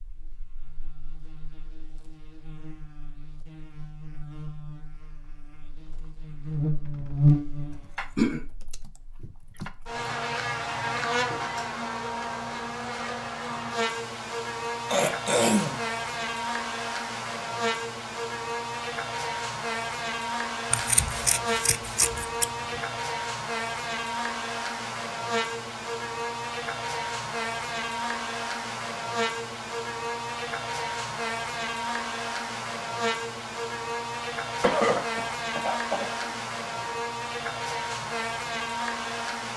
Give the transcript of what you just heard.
(no speech)